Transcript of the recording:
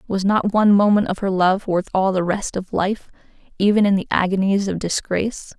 Was not one moment of her love worth all the rest of life, even in the agonies of disgrace?